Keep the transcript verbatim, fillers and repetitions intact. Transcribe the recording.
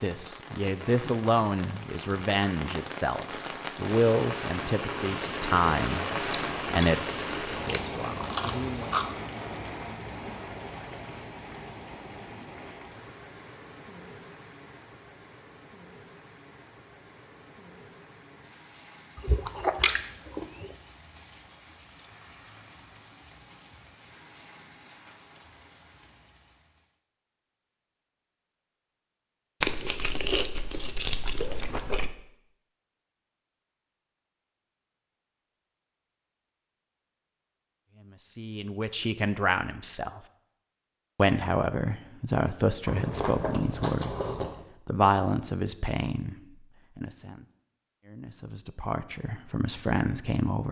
This, yea, this alone is revenge itself, the will's antipathy to time, and its, its wow. A sea in which he can drown himself. When, however, Zarathustra had spoken these words, the violence of his pain, in a sense, the nearness of his departure from his friends came over